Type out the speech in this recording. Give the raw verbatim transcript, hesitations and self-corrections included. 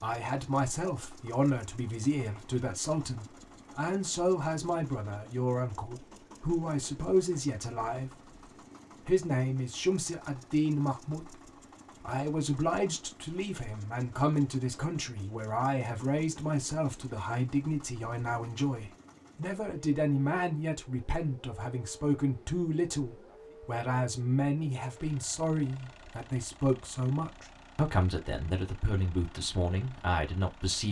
I had myself the honour to be vizier to that sultan, and so has my brother, your uncle, who I suppose is yet alive. His name is Shams ad-Din Mahmud. I was obliged to leave him and come into this country where I have raised myself to the high dignity I now enjoy. Never did any man yet repent of having spoken too little, whereas many have been sorry that they spoke so much. How comes it then that at the polling booth this morning I did not perceive